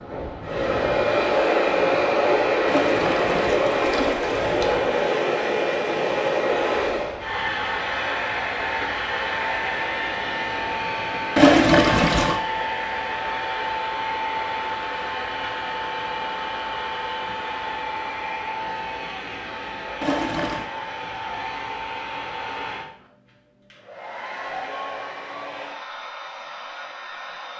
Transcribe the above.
(no speech)